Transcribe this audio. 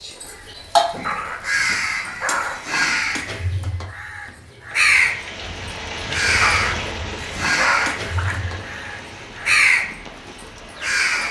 (no speech)